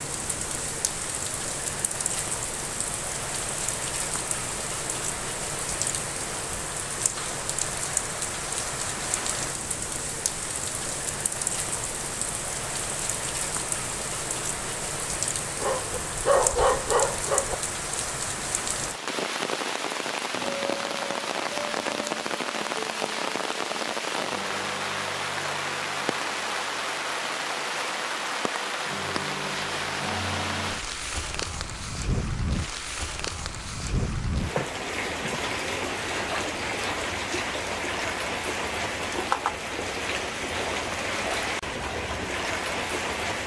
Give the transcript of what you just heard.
(no speech)